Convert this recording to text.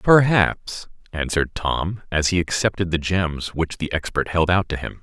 "Perhaps," answered Tom as he accepted the gems which the expert held out to him.